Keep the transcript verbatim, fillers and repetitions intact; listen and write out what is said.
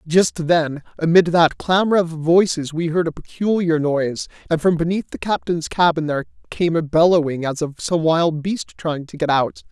Just then, amid that clamor of voices, we heard a peculiar noise, and from beneath the captain's cabin there came a bellowing as of some wild beast trying to get out.